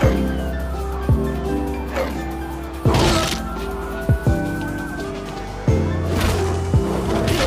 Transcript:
(no speech)